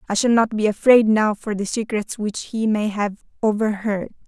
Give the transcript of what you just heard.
I shall not be afraid now for the secrets which he may have overheard.